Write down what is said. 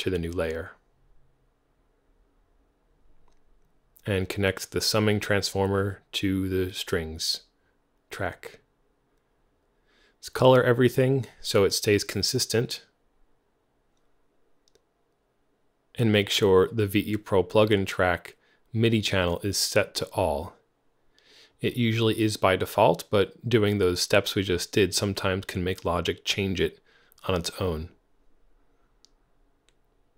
to the new layer. And connect the summing transformer to the strings track. Let's color everything so it stays consistent. And make sure the VE Pro plugin track MIDI channel is set to all. It usually is by default, but doing those steps we just did sometimes can make Logic change it on its own.